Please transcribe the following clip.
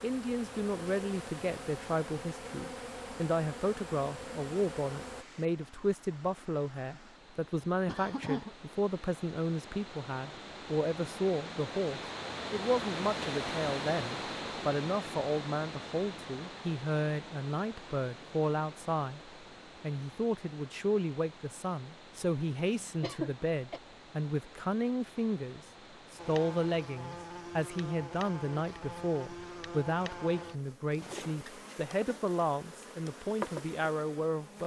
Indians do not readily forget their tribal history, and I have photographed a war bonnet made of twisted buffalo hair that was manufactured before the present owner's people had or ever saw the horse. It wasn't much of a tale then, but enough for Old Man to hold to. He heard a night bird call outside, and he thought it would surely wake the sun, so he hastened to the bed, and with cunning fingers stole the leggings, as he had done the night before, without waking the great sleep. The head of the lance and the point of the arrow were of bone.